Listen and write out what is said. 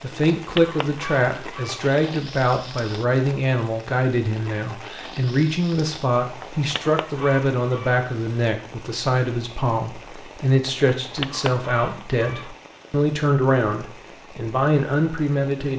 The faint click of the trap, as dragged about by the writhing animal, guided him now. In reaching the spot, he struck the rabbit on the back of the neck with the side of his palm, and it stretched itself out dead. He turned around, and by an unpremeditated